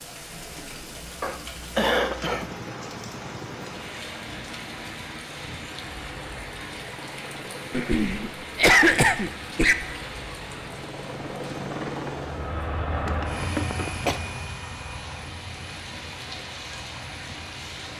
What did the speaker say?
(no speech)